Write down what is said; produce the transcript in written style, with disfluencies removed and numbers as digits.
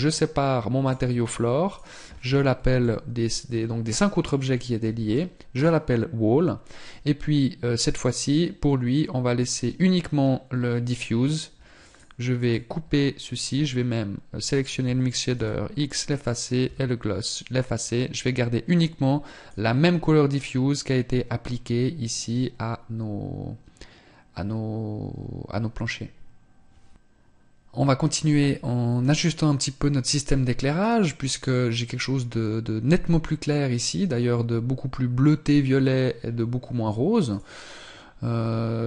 Je sépare mon matériau floor, je l'appelle donc des 5 autres objets qui étaient liés, je l'appelle wall, et puis cette fois-ci, pour lui, on va laisser uniquement le diffuse. Je vais couper ceci, je vais même sélectionner le mix shader X, l'effacer, et le gloss, l'effacer. Je vais garder uniquement la même couleur diffuse qui a été appliquée ici à nos planchers. On va continuer en ajustant un petit peu notre système d'éclairage, puisque j'ai quelque chose de nettement plus clair ici, d'ailleurs de beaucoup plus bleuté, violet et de beaucoup moins rose.